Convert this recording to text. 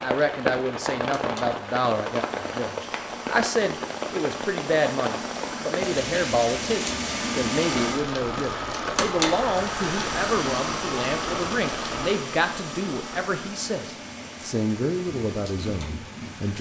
I reckoned I wouldn't say nothing about the dollar I got in the village. I said it was pretty bad money, but maybe the hairball would take it, because maybe it wouldn't know the difference. They belong to whoever runs the lamp or the ring, and they've got to do whatever he says. Saying very little about his own, and